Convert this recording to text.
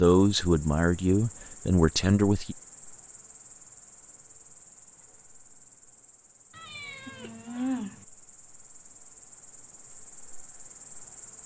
those who admired you and were tender with you.